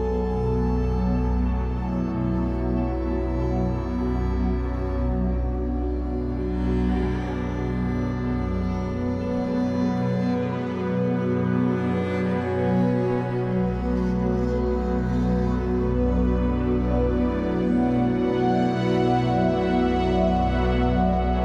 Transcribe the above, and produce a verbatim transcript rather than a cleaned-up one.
(no speech)